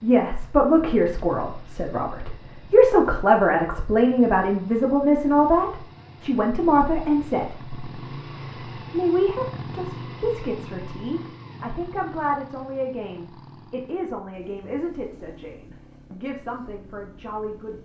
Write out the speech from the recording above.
Yes, but look here, Squirrel, said Robert. You're so clever at explaining about invisibleness and all that. She went to Martha and said, May we have just biscuits for tea? I think I'm glad it's only a game. It is only a game, isn't it? Said Jane. Give something for a jolly good